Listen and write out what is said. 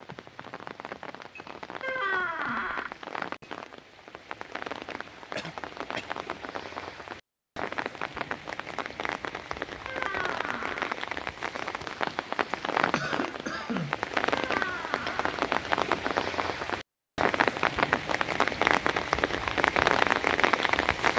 (no speech)